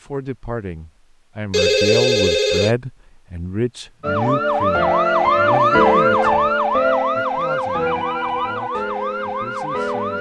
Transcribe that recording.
Before departing, I am regaled with bread and rich new cream.